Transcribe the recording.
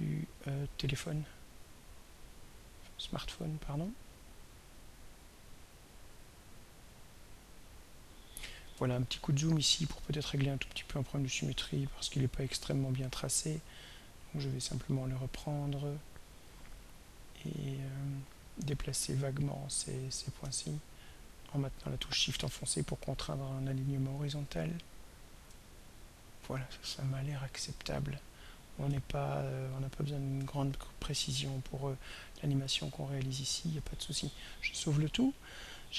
du téléphone, smartphone, pardon. Voilà, un petit coup de zoom ici pour peut-être régler un tout petit peu un problème de symétrie parce qu'il n'est pas extrêmement bien tracé. Donc je vais simplement le reprendre et déplacer vaguement ces points-ci en maintenant la touche Shift enfoncée pour contraindre un alignement horizontal. Voilà, ça m'a l'air acceptable. On n'a pas besoin d'une grande précision pour l'animation qu'on réalise ici, il n'y a pas de souci. Je sauve le tout.